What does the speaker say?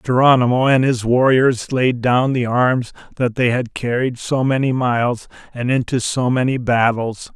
Geronimo and his warriors laid down the arms that they had carried so many miles and into so many battles,